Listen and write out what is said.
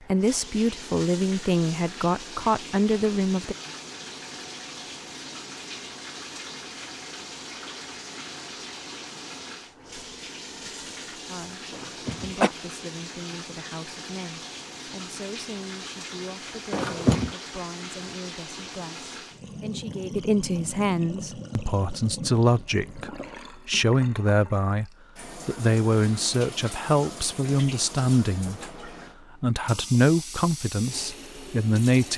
and this beautiful living thing had got caught under the rim of the... and brought this living thing into the house of men, and so saying she drew off the girdle of bronze and iridescent glass, and she gave it into his hands. Important to logic, showing thereby that they were in search of helps for the understanding, and had no confidence in the native